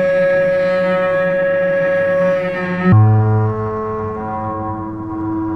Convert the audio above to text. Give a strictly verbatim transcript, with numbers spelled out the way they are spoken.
(no speech)